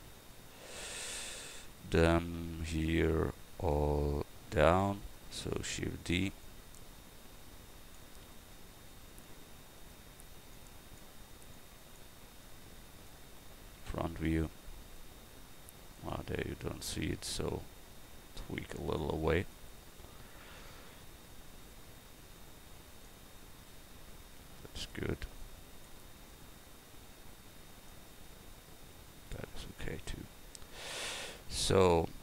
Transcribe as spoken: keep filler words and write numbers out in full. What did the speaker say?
Then here all down, so Shift D. Front view. Ah, there you don't see it, so tweak a little away. That's good. That is okay too. So